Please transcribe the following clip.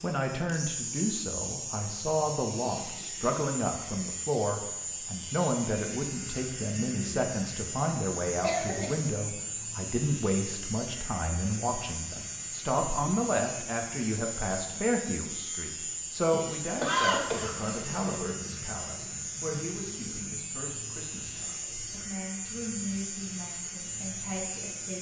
When I turned to do so, I saw the loft struggling up from the floor, and knowing that it wouldn't take them many seconds to find their way out through the window, I didn't waste much time in watching them. "Stop on the left after you have passed Fairfield Street." So we dashed up to the front of Halliburton's palace, where he was keeping his first Christmas party. The man drew near the mountain and typed a big